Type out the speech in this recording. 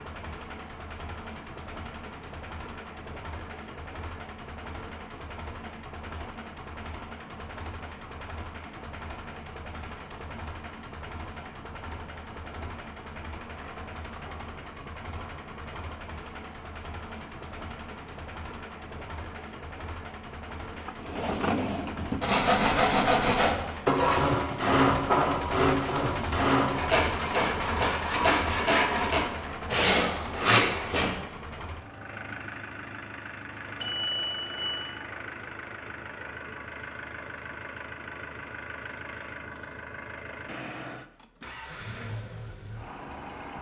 (no speech)